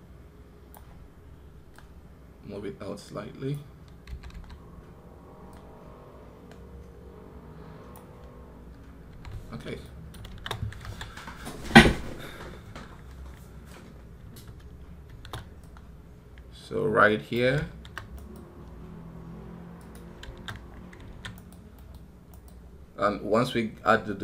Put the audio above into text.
Move it out slightly. Okay. So right here, and once we add the